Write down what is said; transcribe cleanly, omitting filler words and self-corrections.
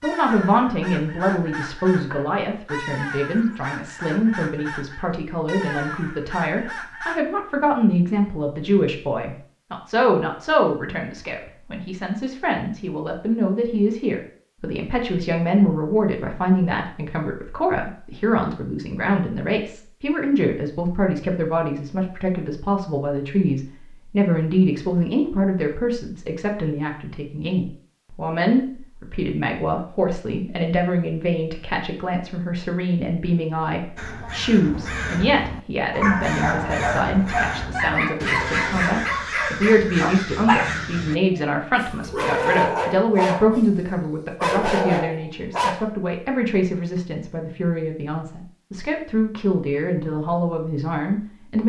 "Though not a vaunting and bloodily disposed Goliath," returned David, drawing a sling from beneath his parti-coloured and uncouth attire, "I have not forgotten the example of the Jewish boy." "Not so, not so," returned the scout. "When he sends his friends, he will let them know that he is here." For the impetuous young men were rewarded by finding that, encumbered with Cora, the Hurons were losing ground in the race. Few were injured, as both parties kept their bodies as much protected as possible by the trees, never indeed exposing any part of their persons except in the act of taking aim. "Woman," repeated Magua, hoarsely, and endeavouring in vain to catch a glance from her serene and beaming eye. "Choose. And yet," he added, bending his head aside to catch the sounds of the distant combat, "if we are to be of use to Uncas, these knaves in our front must be got rid of." The Delawares broke into the cover with the ferocity of their natures, and swept away every trace of resistance by the fury of the onset. The scout threw Killdeer into the hollow of his arm, and